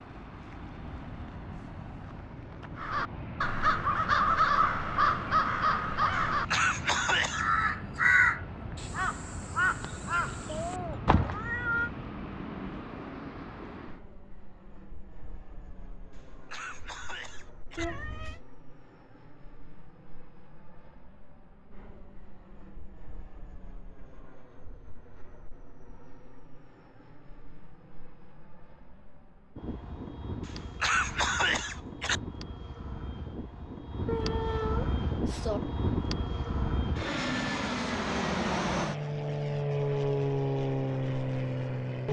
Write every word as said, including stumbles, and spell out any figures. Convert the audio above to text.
So